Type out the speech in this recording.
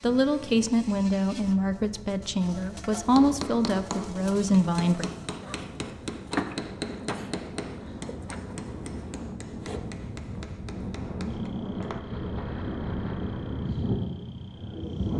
The little casement window in Margaret's bedchamber was almost filled up with rose and vine braid.